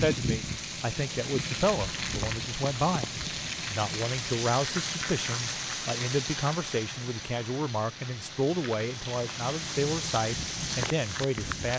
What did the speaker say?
said to me, "I think that was the fellow, the one that just went by." Not wanting to arouse his suspicions, I ended the conversation with a casual remark and then strolled away until I was out of the sailor's sight, and then hurried as fast